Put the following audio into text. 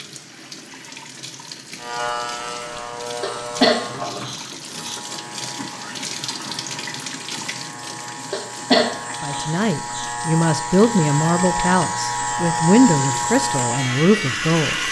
By tonight, you must build me a marble palace with windows of crystal and roof of gold.